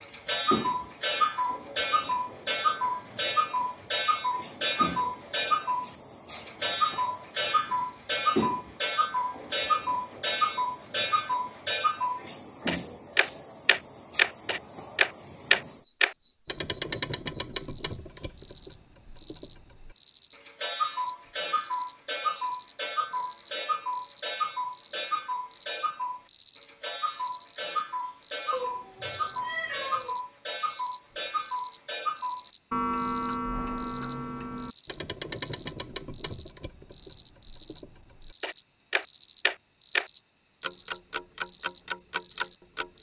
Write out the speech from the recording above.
(no speech)